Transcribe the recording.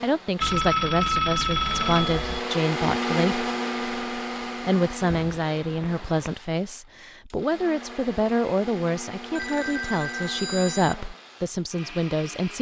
"I don't think she's like the rest of us," responded Jane thoughtfully, and with some anxiety in her pleasant face. "But whether it's for the better or the worse I can't hardly tell till she grows up." The Simpsons' windows and